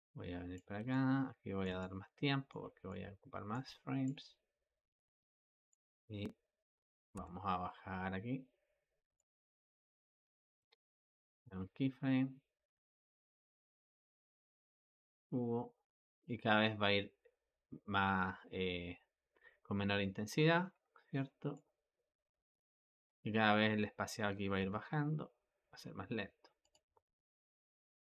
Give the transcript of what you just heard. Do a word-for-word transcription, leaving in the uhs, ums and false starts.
Voy a venir para acá, aquí voy a dar más tiempo porque voy a ocupar más frames. Y vamos a bajar aquí. Un keyframe. Hubo. Y cada vez va a ir más eh, con menor intensidad, ¿cierto? Y cada vez el espaciado aquí va a ir bajando, va a ser más lento.